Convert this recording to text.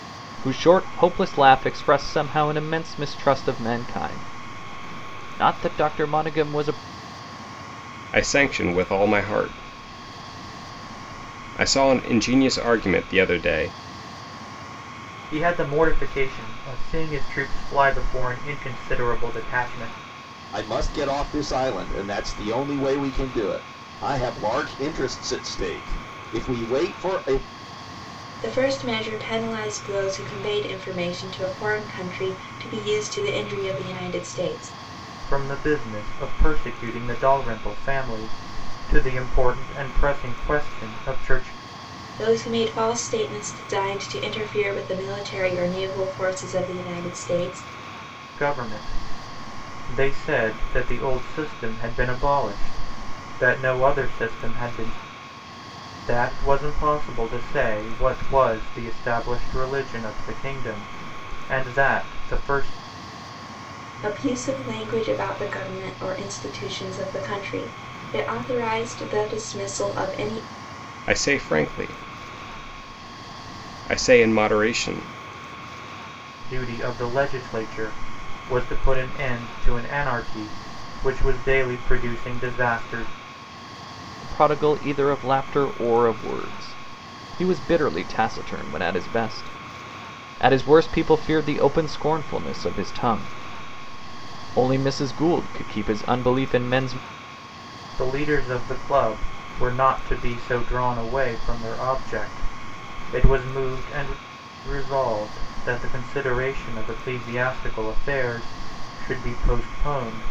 whose short, hopeless laugh expressed somehow an immense mistrust of mankind. Not that Dr. Monaghan was a... I sanction with all my heart. I saw an ingenious argument the other day. He had the mortification of seeing his troops fly before an inconsiderable detachment. I must get off this island, and that's the only way we can do it. I have large interests at stake. If we wait for a... The first measure penalized those who conveyed information to a foreign country to be used to the injury of the United States. From the business of persecuting the Dalrymple family to the important and pressing question of church. Those who made false statements designed to interfere with the military or naval forces of the United States. Government. They said that the old system had been abolished, that no other system had been. That it wasn't possible to say what was the established religion of the kingdom, and that the first abusive language about the government or institutions of the country. It authorized the dismissal of any... I say frankly. I say in moderation. Duty of the legislature was to put an end to an anarchy which was daily producing disasters. Prodigal either of laughter or of words. He was bitterly taciturn when at his best. At his worst, people feared the open scornfulness of his tongue. Only Mrs. Gould could keep his unbelief in men's... The leaders of the club were not to be so drawn away from their object. It was moved and resolved that the consideration of ecclesiastical affairs should be postponed